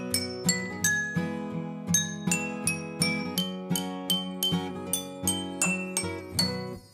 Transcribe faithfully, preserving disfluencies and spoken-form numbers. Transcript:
(no speech)